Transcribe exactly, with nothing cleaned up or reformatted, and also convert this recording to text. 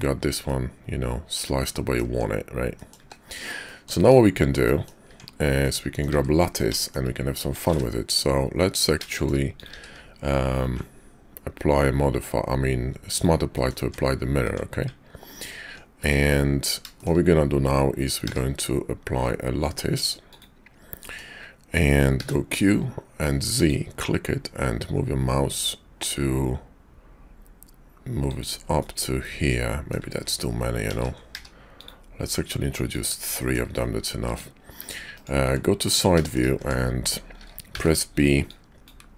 got this one, you know, sliced the way you want it, right? So now what we can do is we can grab lattice and we can have some fun with it. So let's actually um, apply a modifier, I mean smart apply to apply the mirror, okay? And what we're gonna do now is we're going to apply a lattice and go Q and Z, click it and move your mouse to move it up to here. Maybe that's too many, you know. Let's actually introduce three of them, that's enough. Uh, go to side view and press B